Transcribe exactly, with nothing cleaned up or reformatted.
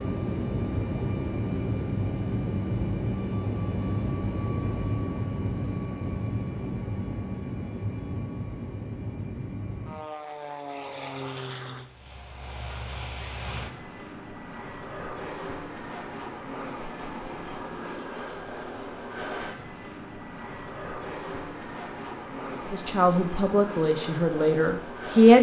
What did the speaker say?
His childhood publicly, she heard later. He had